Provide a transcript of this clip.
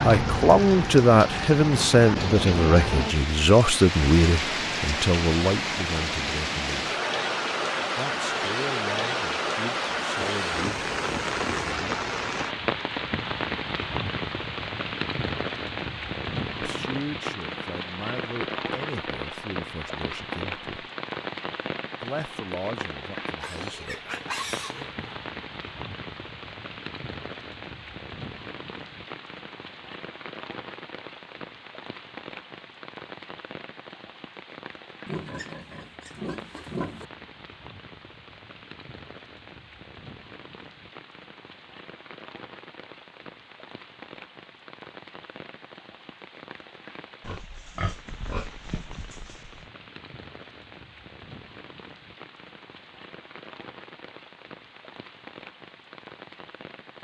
I clung to that heaven-sent bit of wreckage, exhausted and weary, until the light began to break away. That square yard of good, solid wood pursued, she fled madly anywhere through the first door she came to. I left the lodge and went up to the house of it.